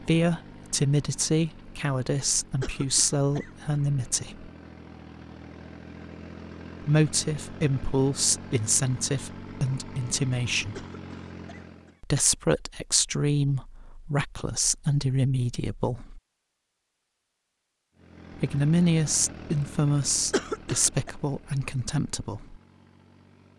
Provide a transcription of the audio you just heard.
fear, timidity, cowardice and pusillanimity. Motive, impulse, incentive and intimation. Desperate, extreme, reckless and irremediable. Ignominious, infamous, despicable and contemptible.